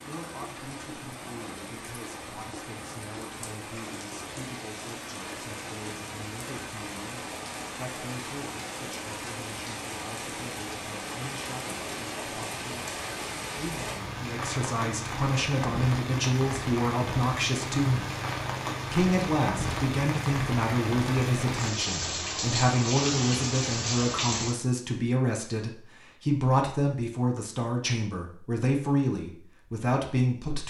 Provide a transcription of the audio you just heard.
Exercised punishment on individuals who were obnoxious to him. King at last began to think the matter worthy of his attention, and having ordered Elizabeth and her accomplices to be arrested, he brought them before the Star Chamber, where they freely, without being put